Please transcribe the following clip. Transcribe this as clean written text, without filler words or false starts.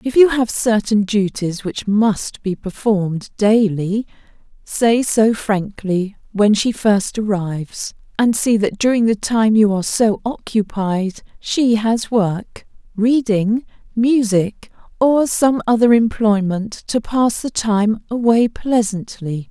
If you have certain duties which must be performed daily, say so frankly when she first arrives, and see that during the time you are so occupied she has work, reading, music, or some other employment to pass the time away pleasantly.